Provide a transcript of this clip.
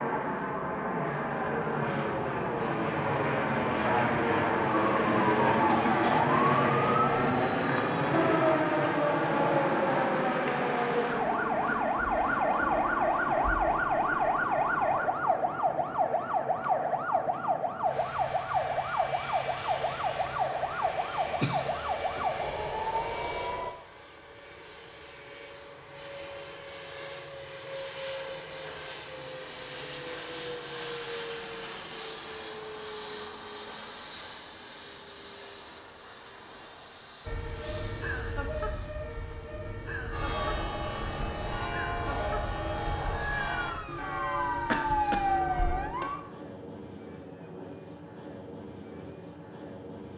(no speech)